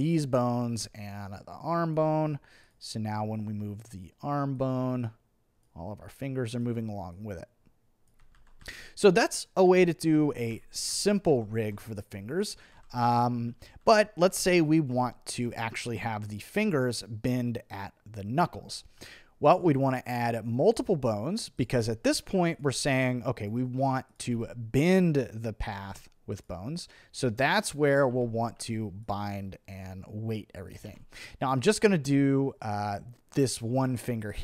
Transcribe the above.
these bones and the arm bone. So now when we move the arm bone, all of our fingers are moving along with it. So that's a way to do a simple rig for the fingers. But let's say we want to actually have the fingers bend at the knuckles. Well, we'd want to add multiple bones because at this point we're saying, okay, we want to bend the path with bones. So that's where we'll want to bind and weight everything. Now I'm just going to do this one finger here.